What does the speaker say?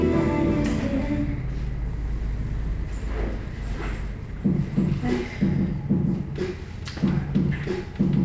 (no speech)